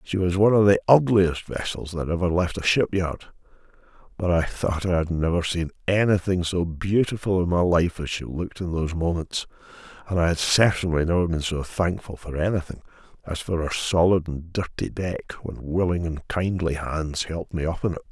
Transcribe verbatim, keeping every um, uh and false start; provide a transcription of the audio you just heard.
She was one of the ugliest vessels that ever left a shipyard, but I thought I had never seen anything so beautiful in my life as she looked in those moments, and I had certainly never been so thankful for anything as for her solid and dirty deck when willing and kindly hands helped me up in it.